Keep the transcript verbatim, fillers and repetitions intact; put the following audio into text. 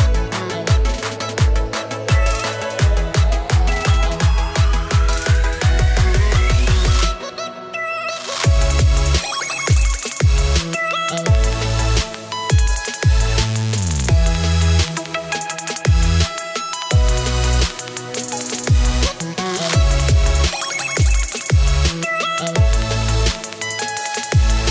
(no speech)